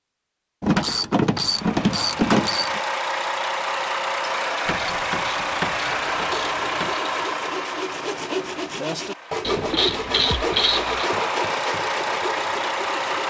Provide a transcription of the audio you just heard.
Just